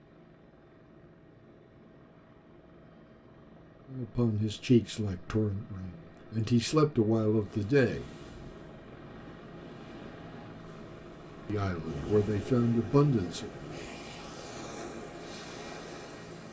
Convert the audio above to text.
Upon his cheeks like torrent rain, and he slept a while of the day. The island where they found abundance of